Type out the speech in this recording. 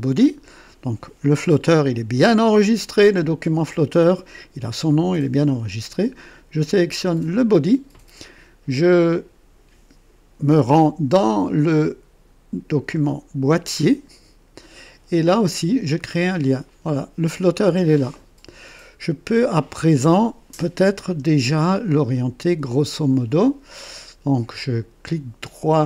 body. Donc le flotteur, il est bien enregistré, le document flotteur, il a son nom, il est bien enregistré. Je sélectionne le body, je me rends dans le document boîtier, et là aussi, je crée un lien. Voilà, le flotteur, il est là. Je peux à présent peut-être déjà l'orienter grosso modo. Donc je clique droit